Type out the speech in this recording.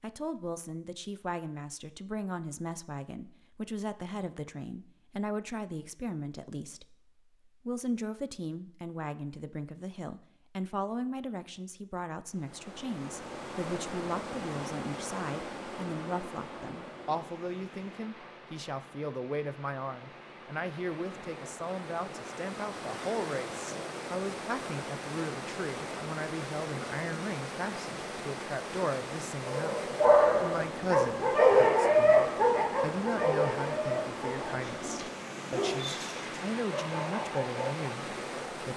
I told Wilson, the chief wagon master, to bring on his mess wagon, which was at the head of the train, and I would try the experiment at least. Wilson drove the team and wagon to the brink of the hill, and following my directions he brought out some extra chains, with which we locked the wheels on each side, and then rough-locked them. Awful though you think him, he shall feel the weight of my arm, and I herewith take a solemn vow to stamp out the whole race. I was packing at the root of a tree, when I beheld an iron ring fastened to a trapdoor of this same mountain. My cousin, I do not know how to thank you for your kindness, but I know Jean much better than you. The